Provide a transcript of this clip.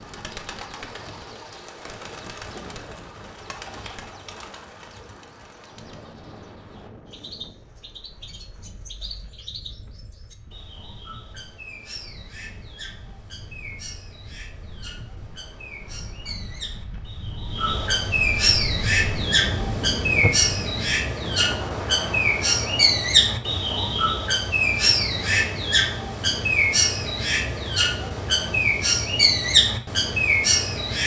(no speech)